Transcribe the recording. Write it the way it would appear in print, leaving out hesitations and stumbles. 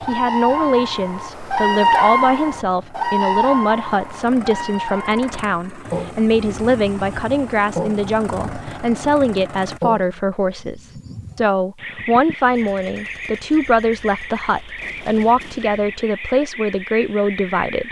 He had no relations, but lived all by himself in a little mud hut some distance from any town, and made his living by cutting grass in the jungle and selling it as fodder for horses. So, one fine morning, the two brothers left the hut and walked together to the place where the great road divided.